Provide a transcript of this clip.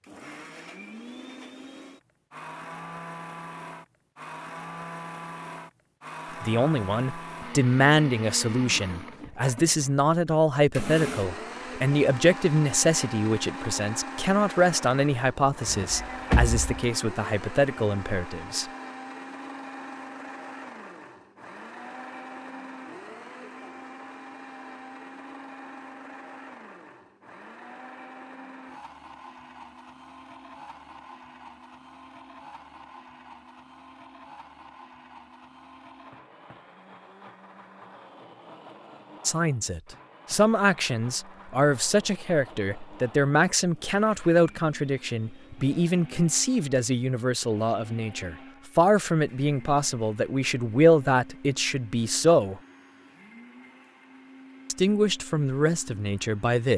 The only one demanding a solution, as this is not at all hypothetical, and the objective necessity which it presents cannot rest on any hypothesis, as is the case with the hypothetical imperatives. Signs it. Some actions are of such a character that their maxim cannot without contradiction be even conceived as a universal law of nature, far from it being possible that we should will that it should be so. Distinguished from the rest of nature by this,